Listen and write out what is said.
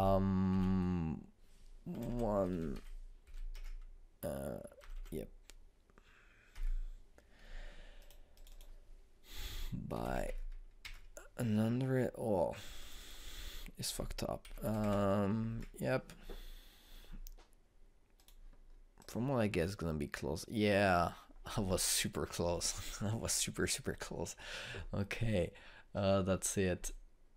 Yep. By 100. Oh, it's fucked up. Yep. From what I guess, it's gonna be close. Yeah, I was super close. I was super close. Okay, that's it.